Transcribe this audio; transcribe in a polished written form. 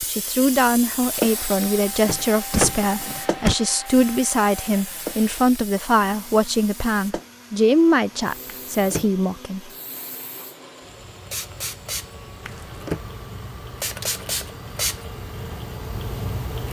She threw down her apron with a gesture of despair as she stood beside him in front of the fire watching the pan. "Jim, my chap," says he, mocking.